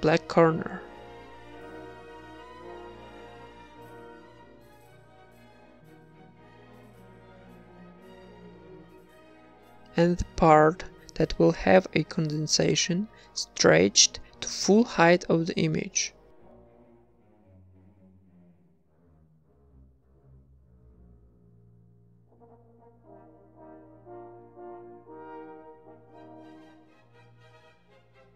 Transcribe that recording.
black corner. And the part that will have a condensation stretched to full height of the image.